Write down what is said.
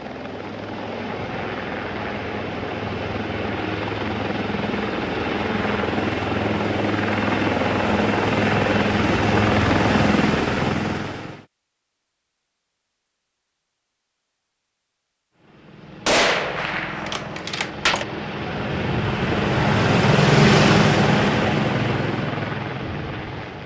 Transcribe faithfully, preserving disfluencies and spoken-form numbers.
(no speech)